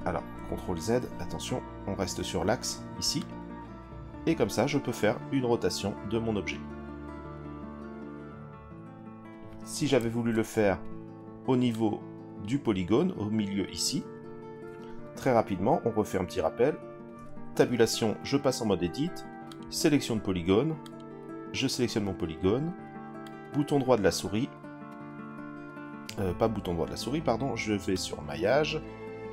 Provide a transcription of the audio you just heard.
Alors, CTRL Z, attention, on reste sur l'axe, ici. Et comme ça, je peux faire une rotation de mon objet. Si j'avais voulu le faire au niveau du polygone, au milieu ici, très rapidement, on refait un petit rappel. Tabulation, je passe en mode Edit, sélection de polygone, je sélectionne mon polygone, bouton droit de la souris, pas bouton droit de la souris, pardon, je vais sur maillage,